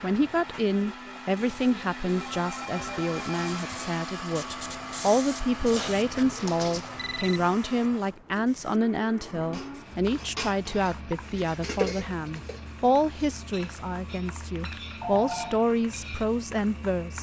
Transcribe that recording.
When he got in, everything happened just as the old man had said it would. All the people, great and small, came round him like ants on an ant hill, and each tried to outbid the other for the ham. "All histories are against you, all stories, prose and verse.